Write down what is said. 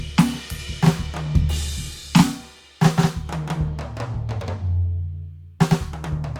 (no speech)